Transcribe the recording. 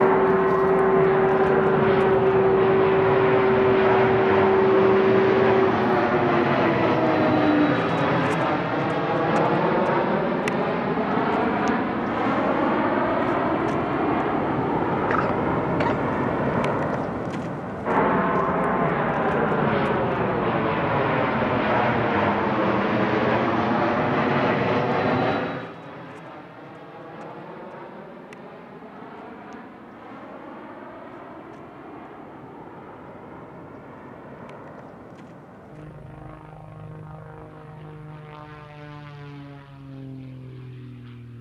(no speech)